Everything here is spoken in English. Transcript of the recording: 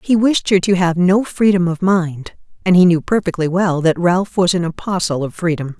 He wished her to have no freedom of mind, and he knew perfectly well that Ralph was an apostle of freedom.